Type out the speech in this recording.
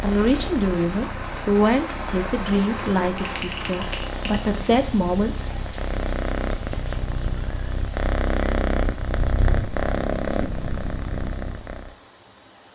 On reaching the river, he went to take a drink like his sister, but at that moment